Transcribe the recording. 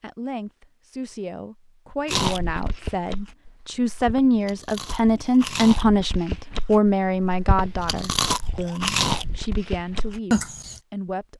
At length, Soussio, quite worn out, said, "Choose 7 years of penitence and punishment, or marry my goddaughter." She began to weep, and wept